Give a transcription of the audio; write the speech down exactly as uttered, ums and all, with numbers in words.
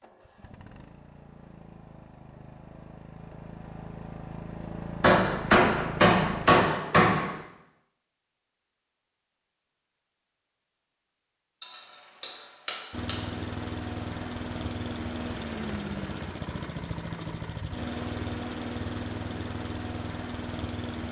(no speech)